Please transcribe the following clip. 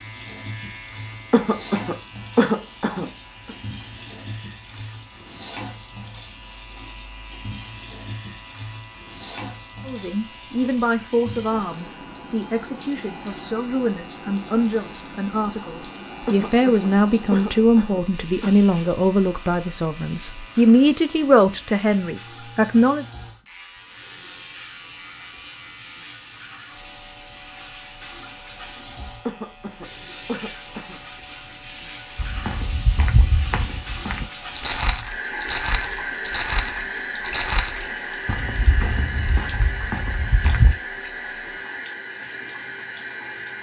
Causing, even by force of arms, the execution of so ruinous and unjust an article. The affair was now become too important to be any longer overlooked by the sovereigns. He immediately wrote to Henry, acknowledging